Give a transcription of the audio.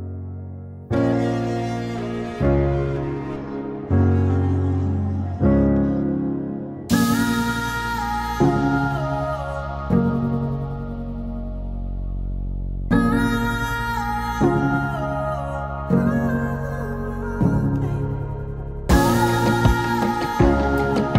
(no speech)